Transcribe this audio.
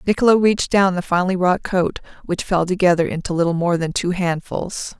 Niccolo reached down the finely wrought coat, which fell together into little more than 2 handfuls.